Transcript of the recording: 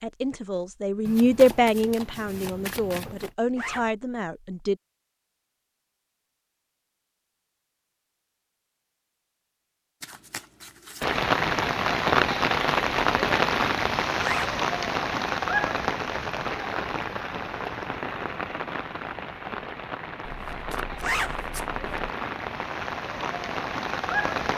At intervals, they renewed their banging and pounding on the door, but it only tired them out and did